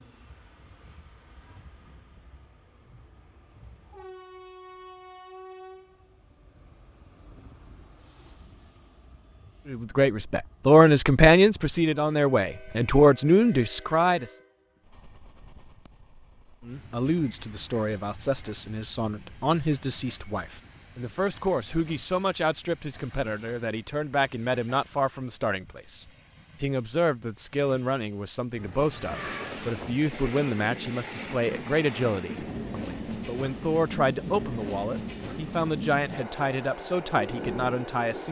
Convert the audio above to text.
With great respect. Thor and his companions proceeded on their way, and towards noon descried alludes to the story of Alcestis in his sonnet on his deceased wife. In the first course, Hugi so much outstripped his competitor that he turned back and met him not far from the starting place. The king observed that skill in running was something to boast of, but if the youth would win the match, he must display great agility. But when Thor tried to open the wallet, he found the giant had tied it up so tight he could not untie a single